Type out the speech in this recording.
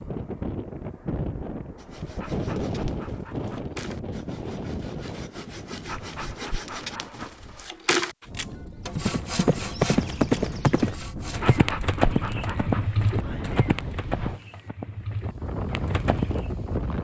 (no speech)